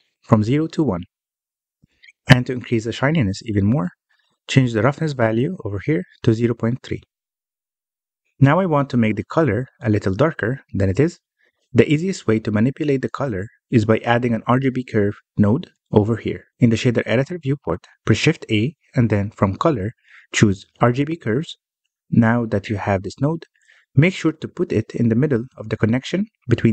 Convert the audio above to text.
from 0 to 1. And to increase the shininess even more, change the roughness value over here to 0.3. Now I want to make the color a little darker than it is. The easiest way to manipulate the color is by adding an RGB curve node over here. In the shader editor viewport, press Shift A and then from color, choose RGB curves. Now that you have this node, make sure to put it in the middle of the connection between